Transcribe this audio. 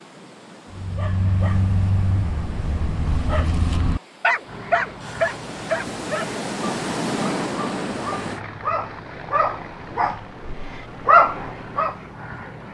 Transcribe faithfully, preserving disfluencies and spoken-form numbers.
(no speech)